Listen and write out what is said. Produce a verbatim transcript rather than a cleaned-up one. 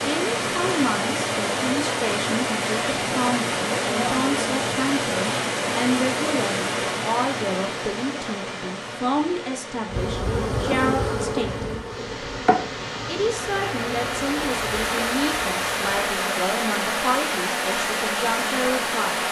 Aiming for mice with inspiration completed from in terms of content and regularly, all were believed to be firmly established in the care of state. It is certain that simplicities in methods like in government authorities, which the conjuncture required.